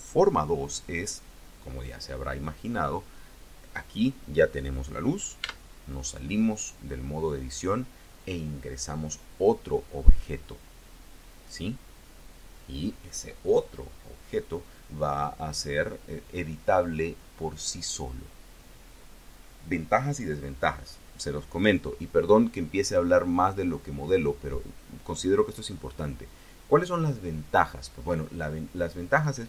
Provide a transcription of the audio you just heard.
Forma 2 es, como ya se habrá imaginado, aquí ya tenemos la luz, nos salimos del modo de edición e ingresamos otro objeto, ¿sí? Y ese otro objeto va a ser editable por sí solo. Ventajas y desventajas, se los comento, y perdón que empiece a hablar más de lo que modelo, pero considero que esto es importante. ¿Cuáles son las ventajas? Pues bueno, las ventajas es